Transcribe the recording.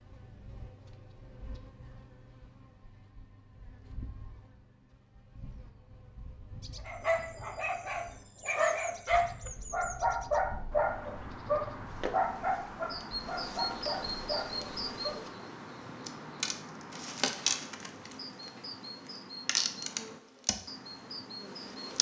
(no speech)